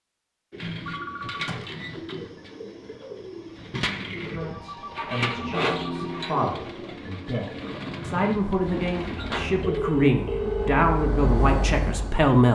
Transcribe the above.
And its giants, father and dead. Sliding before the game, the ship would careen. Down would go the white checkers, pell-mell.